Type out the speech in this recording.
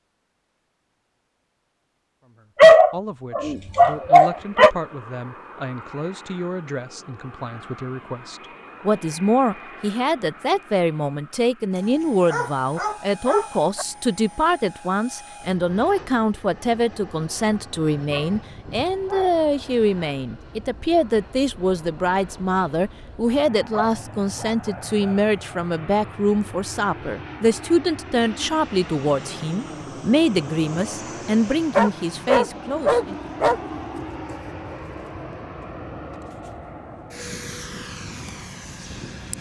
from her, all of which, though reluctant to part with them, I enclose to your address in compliance with your request. What is more, he had at that very moment taken an inward vow at all costs to depart at once and on no account whatever to consent to remain, and he remained. It appeared that this was the bride's mother, who had at last consented to emerge from a back room for supper. The student turned sharply towards him, made a grimace, and bringing his face close